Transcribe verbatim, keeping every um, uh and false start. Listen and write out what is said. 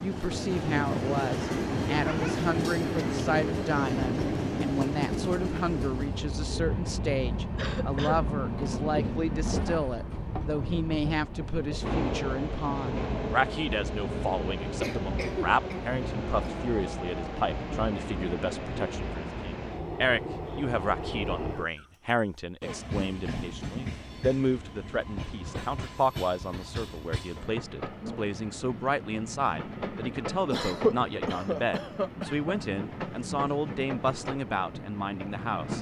You perceive how it was. Adam was hungering for the sight of Diamond, and when that sort of hunger reaches a certain stage, a lover is likely to still it, though he may have to put his future in pawn. Rakheed has no following except among the rap. Harrington puffed furiously at his pipe, trying to figure the best protection for his king. Eric, you have Rakheed on the brain, Harrington exclaimed impatiently, then moved the threatened piece counterclockwise on the circle where he had placed it, blazing so brightly inside that he could tell the folk had not yet gone to bed. So he went in and saw an old dame bustling about and minding the house.